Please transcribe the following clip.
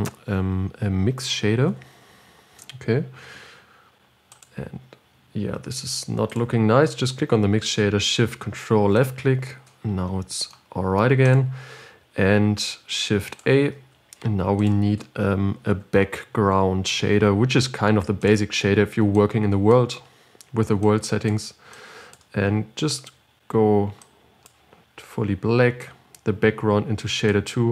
mix shader. Okay, and yeah, this is not looking nice. Just click on the mix shader, shift control left click. Now it's all right again, and shift A. And now we need a background shader, which is kind of the basic shader if you're working in the world with the world settings. And just go fully black, the background into shader 2.